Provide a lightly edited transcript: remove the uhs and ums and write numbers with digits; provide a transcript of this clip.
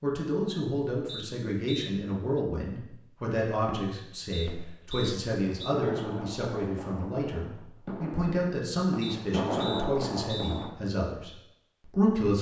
For to those who hold out for segregation in a whirlwind, or that objects, say, twice as heavy as others would be separated from the lighter, we point out that some of these fishes are twice as heavy as others. Ruculus